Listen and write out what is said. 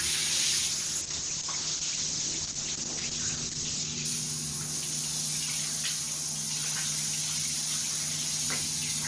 (no speech)